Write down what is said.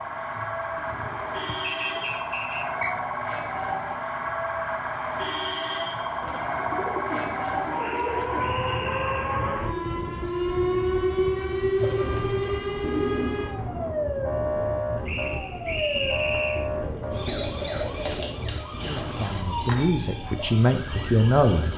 The music which you make with your nose.